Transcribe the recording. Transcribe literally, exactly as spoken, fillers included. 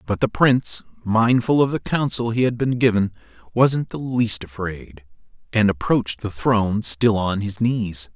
But the prince, mindful of the counsel he had been given, wasn't the least afraid, and approached the throne still on his knees.